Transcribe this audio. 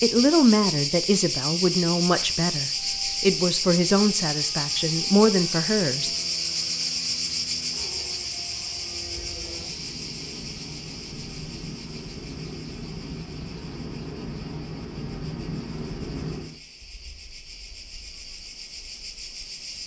It little mattered that Isabel would know much better. It was for his own satisfaction more than for hers.